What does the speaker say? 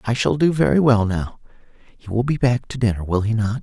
I shall do very well now. He will be back to dinner, will he not?"